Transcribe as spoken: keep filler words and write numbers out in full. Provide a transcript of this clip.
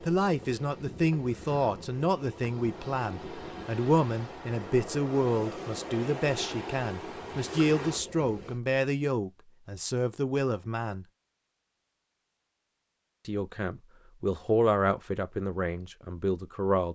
For life is not the thing we thought, and not the thing we plan, And woman in a bitter world must do the best she can, Must yield the stroke, and bear the yoke, and serve the will of man. To your camp, we'll haul our outfit up in the range and build a corral